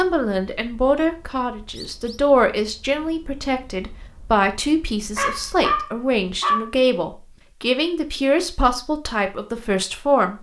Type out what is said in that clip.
Northumberland and Border cottages, the door is generally protected by 2 pieces of slate arranged in a gable, giving the purest possible type of the first form.